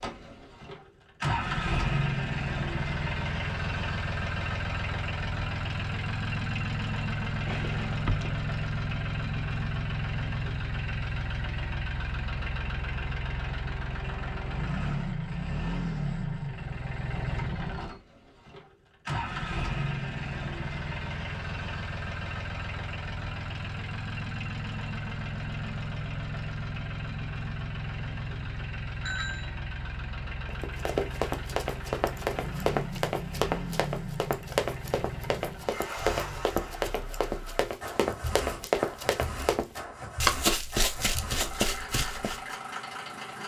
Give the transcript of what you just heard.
(no speech)